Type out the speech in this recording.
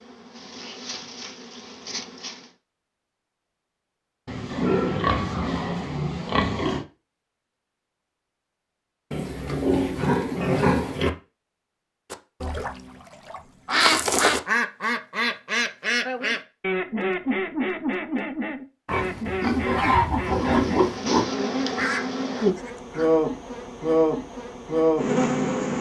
(no speech)